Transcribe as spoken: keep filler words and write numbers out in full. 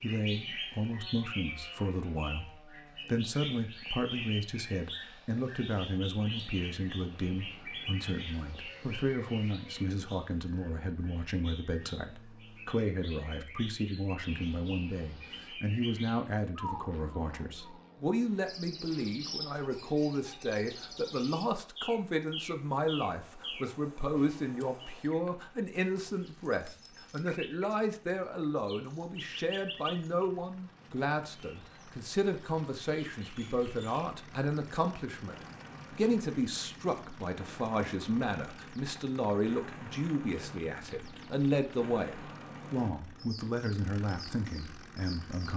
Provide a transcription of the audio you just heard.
lay almost motionless for a little while. Then suddenly partly raised his head and looked about him as one who peers into a dim, uncertain light. For three or four nights Missus Hawkins and Laura had been watching by the bedside. Clay had arrived, preceding Washington by one day, and he was now added to the corps of watchers. Will you let me believe, when I recall this day, that the last confidence of my life was reposed in your pure and innocent breast, and that it lies there alone and will be shared by no one? Gladstone considered conversation to be both an art and an accomplishment. Beginning to be struck by Defarge's manner, Mister Lorry looked dubiously at him and led the way. Long, with the letters in her lap, thinking, and unconscious.